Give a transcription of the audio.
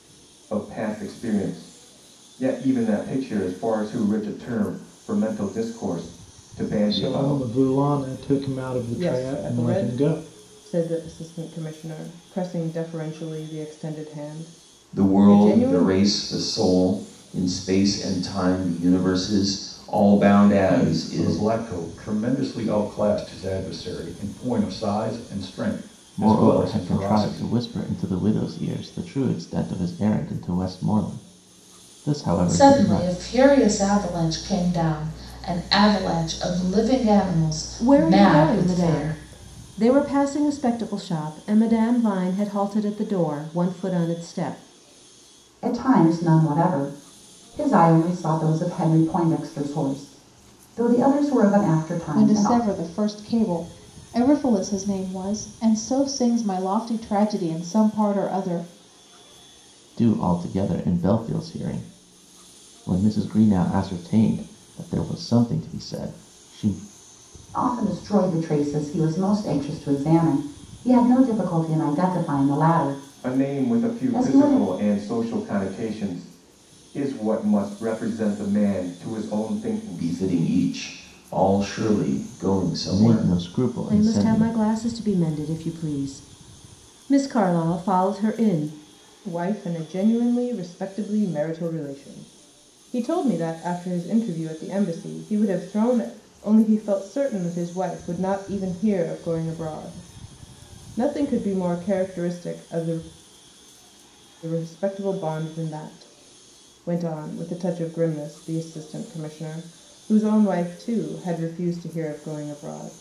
of past experience. Yet even that picture is far too rich a term for mental discourse to bandy about. So Vulana took him out of the trap and let him go. Said the Assistant Commissioner, pressing deferentially the extended hand. The world, the race, the soul, in space and time, the universes, all bound as is. The Black Coat tremendously outclassed his adversary in point of size and strength. Moreover, had contrived to whisper into the widow's ears the true extent of his errand into Westmoreland. This, however, suddenly a furious avalanche came down, an avalanche of living animals, mad with fear. They were passing a spectacle shop, and Madame Vine had halted at the door, 1 foot on its step. At times, none whatever. His eye only saw those of Henry Poindexter's horse, though the others were of an aftertime. When to sever the first cable, Eriphilus his name was, and so sings my lofty tragedy in some part or other. Due altogether in Belfield's hearing. When Mrs. Greenough ascertained that there was something to be said, she often destroyed the traces he was most anxious to examine. He had no difficulty in identifying the latter. A name with a few physical and social connotations is what must represent the man to his own thinking. Befitting each, all surely going somewhere. Make no scruple. I must have my glasses to be mended, if you please. Miss Carlyle followed her in. Wife in a genuinely, respectably marital relation. He told me that after his interview at the embassy, he would have thrown it, only he felt certain that his wife would not even hear of going abroad. Nothing could be more characteristic of the respectable bond than that, went on, with a touch of grimness, the Assistant Commissioner, whose own wife, too, had refused to hear of going abroad.